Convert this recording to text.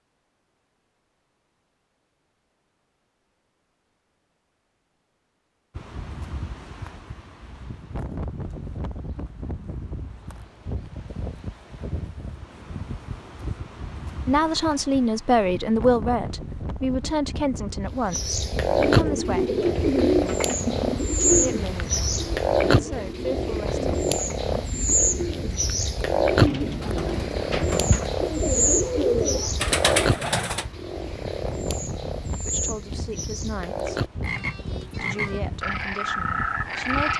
Now that Aunt Selina is buried and the will read, we return to Kensington at once. Come this way. So, fearful resting. Which told of sleepless nights. To Juliet unconditionally. She may